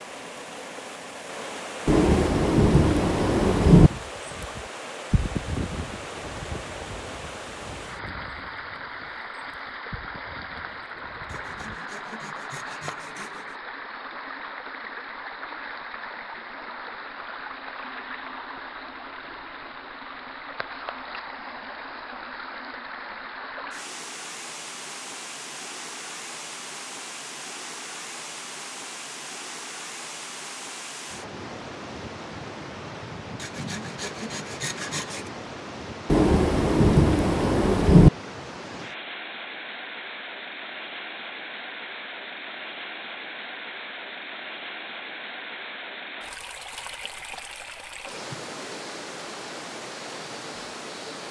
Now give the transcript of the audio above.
(no speech)